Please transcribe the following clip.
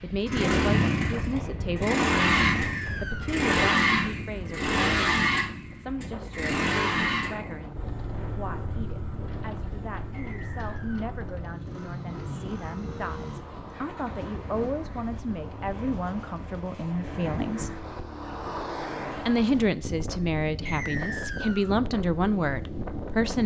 It may be a slight business at table, a peculiar Latin phrase or proverb, some gesture of engaging swaggering. Why, Edith, as for that, you yourself never go down to the North End to see them. Besides, I thought that you always wanted to make every one comfortable in their feelings. And the hindrances to married happiness can be lumped under one word: personality.